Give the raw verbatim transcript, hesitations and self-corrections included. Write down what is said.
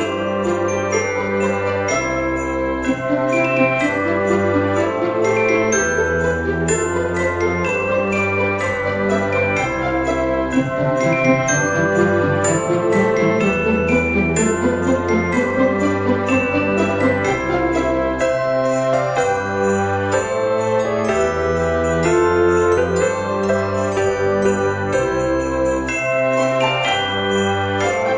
(no speech)